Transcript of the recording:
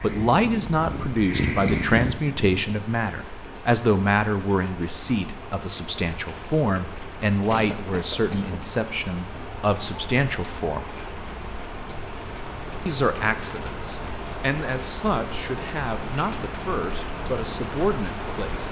But light is not produced by the transmutation of matter, as though matter were in receipt of a substantial form, and light were a certain inception of substantial form. These are accidents, and as such should have not the first, but a subordinate place